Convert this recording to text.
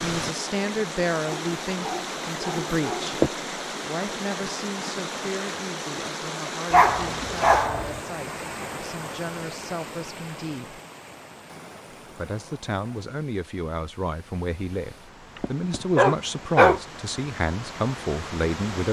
and was a standard-bearer leaping into the breach. Life never seems so clear and easy as when the heart is being satisfied at the sight of some generous, self-risking deed. But as the town was only a few hours' ride from where he lived, the minister was much surprised to see Hans come forth laden with a